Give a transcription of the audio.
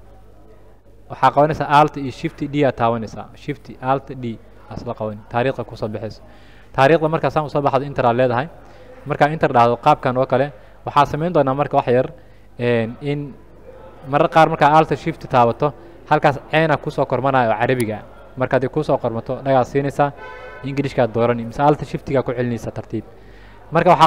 waxaa qabanaysaa alt iyo shift d aa taabanaysaa shift alt d asla qaban taariikhda ku soo baxayso taariikhda markaa saan u soo baxdo inter leedahay marka inter dhahdo qaabkan oo kale waxaa sameyn doonaa marka wax yar in mar qaar marka alt shift taabato halkaas ayna ku soo kormanayo carabiga marka ay ku soo qormato dhagaa siinaysa ingiriiska dooran mise alt shiftiga ku celinaysa tartiib marka